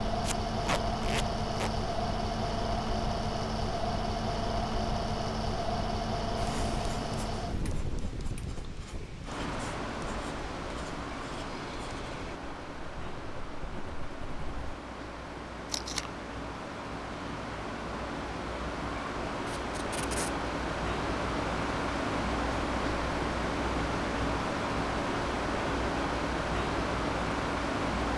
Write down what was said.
(no speech)